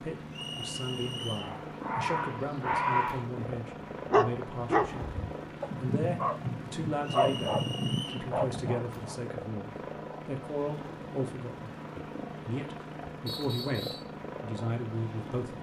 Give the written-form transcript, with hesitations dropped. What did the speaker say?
pit was sandy and dry. A shock of brambles hung upon one hedge and made a partial shelter. And there, the two lads lay down, keeping close together for the sake of war. Their quarrel all forgotten. And yet, before he went, he desired a word with both of them.